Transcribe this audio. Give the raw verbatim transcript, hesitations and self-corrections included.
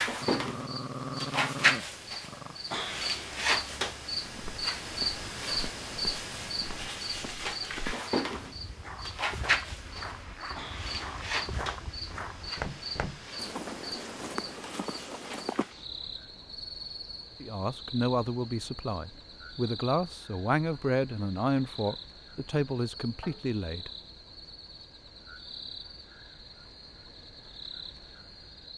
Ask, no other will be supplied. With a glass, a wang of bread and an iron fork, the table is completely laid.